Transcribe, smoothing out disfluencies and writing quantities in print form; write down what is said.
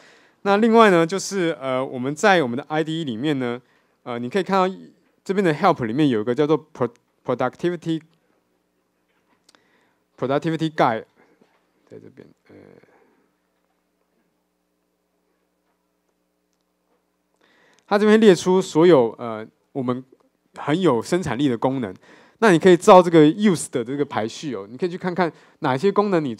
那另外呢，就是我们在我们的 IDE 里面呢，你可以看到这边的 Help 里面有一个叫做 Productivity Guide， 在这边它这边列出所有我们很有生产力的功能。那你可以照这个 use 的这个排序哦，你可以去看看哪些功能你